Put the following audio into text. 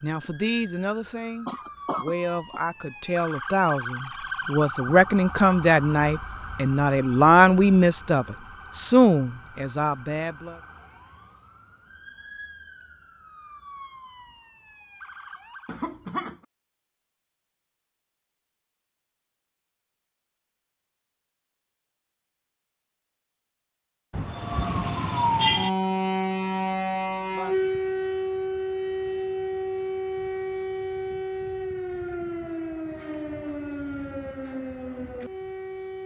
Now, for these and other things, whereof I could tell 1,000, was the reckoning come that night, and not a line we missed of it. Soon as our bad blood.